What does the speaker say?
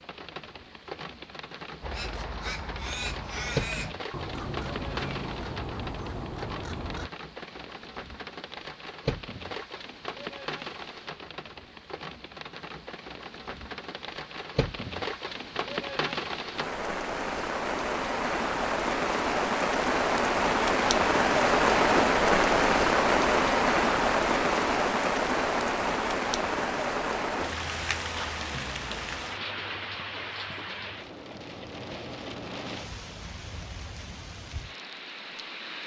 (no speech)